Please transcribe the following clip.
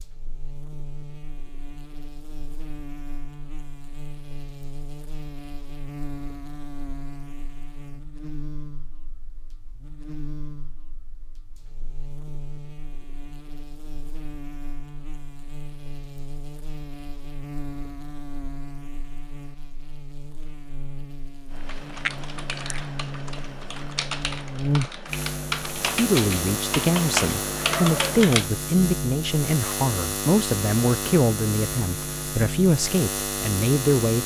Speedily reached the garrison, and it filled with indignation and horror. Most of them were killed in the attempt, but a few escaped and made their way